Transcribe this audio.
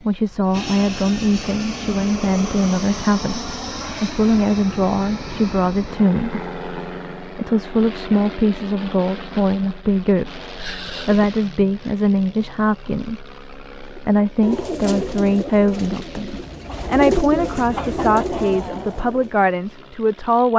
When she saw I had done eating, she went then to another cabinet, and pulling out a drawer, she brought it to me. It was full of small pieces of gold coin of Bilgur, about as big as an English half-guinea, and I think there were 3,000 of them. And I point across the soft haze of the public gardens to a tall